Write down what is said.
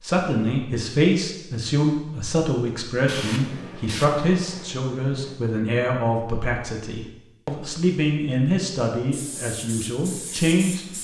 Suddenly, his face assumed a subtle expression. He shrugged his shoulders with an air of perplexity. Sleeping in his study as usual, changed